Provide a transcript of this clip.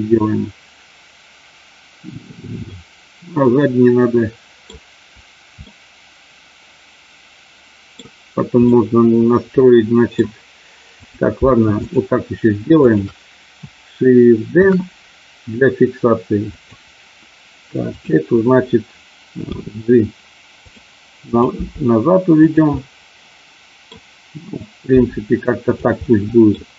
сделаем. А сзади не надо. Потом можно настроить, значит. Так, ладно, вот так еще сделаем. Shift-D для фиксации. Так, это значит G. Назад уведем. В принципе, как-то так пусть будет.